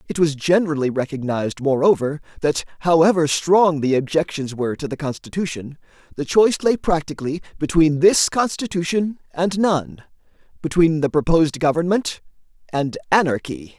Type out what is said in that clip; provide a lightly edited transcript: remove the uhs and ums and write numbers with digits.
It was generally recognized, moreover, that however strong the objections were to the Constitution, the choice lay practically between this Constitution and none, between the proposed government and anarchy.